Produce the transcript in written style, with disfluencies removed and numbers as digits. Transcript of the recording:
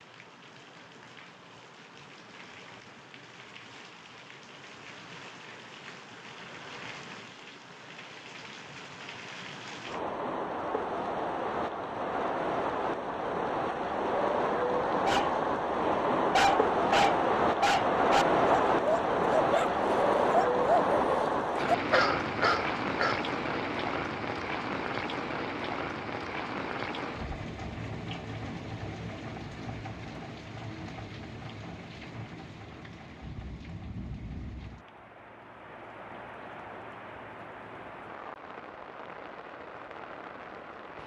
(no speech)